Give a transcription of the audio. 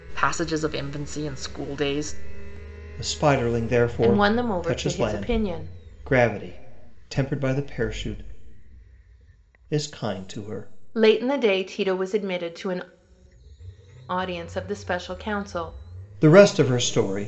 passages of infancy and school days. The spiderling, therefore, and won them over to his opinion. Gravity, tempered by the parachute, is kind to her. Late in the day, Tito was admitted to an audience of the special council. The rest of her story